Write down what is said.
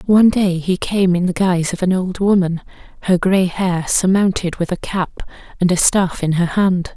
One day he came in the guise of an old woman, her grey hair surmounted with a cap and a staff in her hand.